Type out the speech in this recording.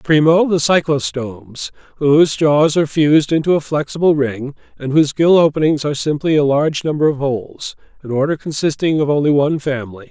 Primo, the cyclostomes, whose jaws are fused into a flexible ring and whose gill openings are simply a large number of holes, an order consisting of only one family.